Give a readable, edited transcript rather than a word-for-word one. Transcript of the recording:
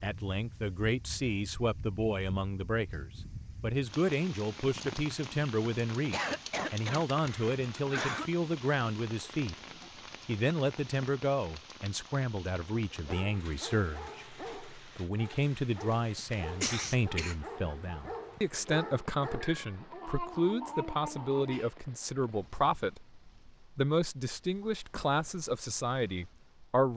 At length a great sea swept the boy among the breakers, but his good angel pushed a piece of timber within reach, and he held on to it until he could feel the ground with his feet. He then let the timber go and scrambled out of reach of the angry surge. But when he came to the dry sand, he fainted and fell down. The extent of competition precludes the possibility of considerable profit. The most distinguished classes of society are